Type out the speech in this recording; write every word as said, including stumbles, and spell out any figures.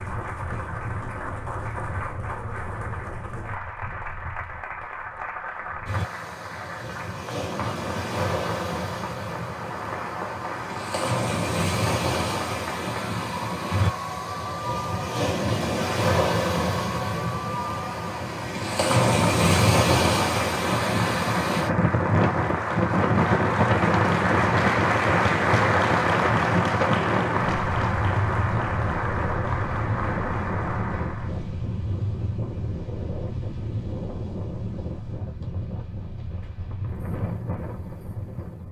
(no speech)